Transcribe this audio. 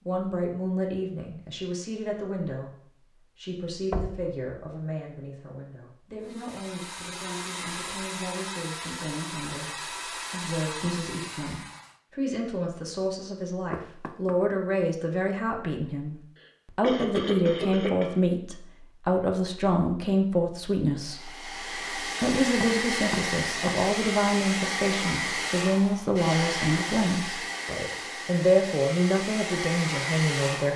One bright moonlit evening, as she was seated at the window, she perceived the figure of a man beneath her window. There is no end to the changes and becoming very serious concerning Henry, observed Mrs. Eastman. Trees influenced the sources of his life, lowered or raised the very heartbeat in him. Out of the eater came forth meat, out of the strong came forth sweetness. It was the visible synthesis of all the divine manifestations, the winds, the waters, and the flames. And therefore knew nothing of the danger hanging over their